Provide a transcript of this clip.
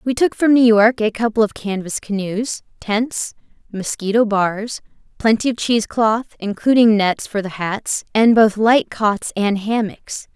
We took from New York a couple of canvas canoes, tents, mosquito bars, plenty of cheesecloth, including nets for the hats, and both light cots and hammocks.